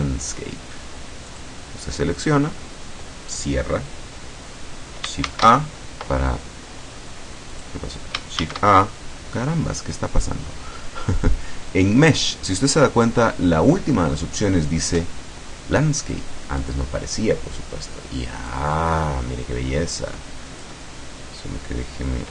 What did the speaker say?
Landscape. Se selecciona, cierra, Shift A para... ¿Qué pasó? Shift A. Carambas, ¿qué está pasando? En Mesh, si usted se da cuenta, la última de las opciones dice Landscape. Antes no aparecía, por supuesto. Ya, mire qué belleza. Solo que déjeme